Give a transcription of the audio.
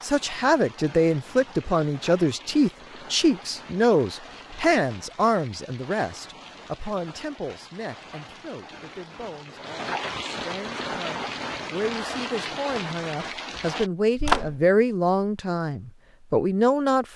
Such havoc did they inflict upon each other's teeth, cheeks, nose, hands, arms, and the rest, upon temples, neck, and throat, that their bones all stand. Where you see this horn hung up has been waiting a very long time, but we know not